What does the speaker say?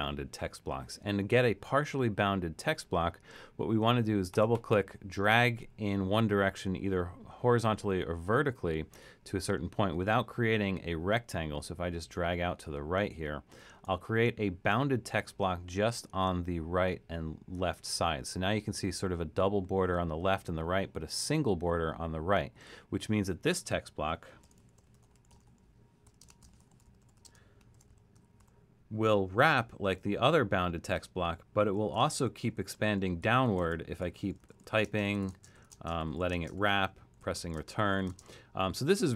bounded text blocks. And to get a partially bounded text block, what we want to do is double click, drag in one direction, either horizontally or vertically to a certain point without creating a rectangle. So if I just drag out to the right here, I'll create a bounded text block just on the right and left side. So now you can see sort of a double border on the left and the right, but a single border on the right, which means that this text block will wrap like the other bounded text block, but it will also keep expanding downward if I keep typing, letting it wrap, pressing return. So this is